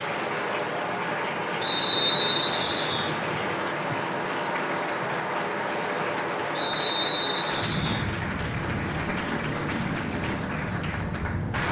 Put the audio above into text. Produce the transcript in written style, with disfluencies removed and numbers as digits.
(no speech)